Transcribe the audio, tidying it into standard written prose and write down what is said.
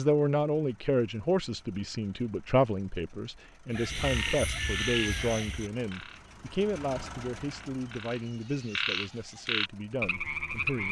There were not only carriage and horses to be seen to, but travelling papers, and as time pressed, for the day was drawing to an end, we came at last to their hastily dividing the business that was necessary to be done, and hurrying